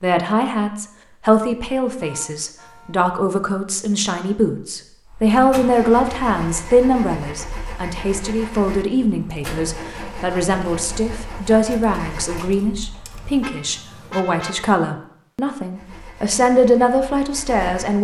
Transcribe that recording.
They had high hats, healthy pale faces, dark overcoats, and shiny boots. They held in their gloved hands thin umbrellas and hastily folded evening papers that resembled stiff, dirty rags of greenish, pinkish, or whitish color. Nothing. Ascended another flight of stairs and